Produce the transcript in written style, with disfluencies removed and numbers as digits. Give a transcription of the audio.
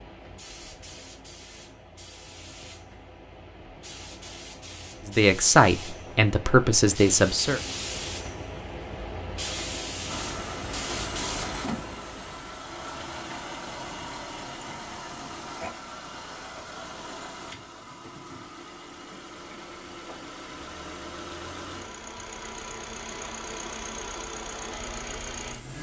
They excite and the purposes they subserve.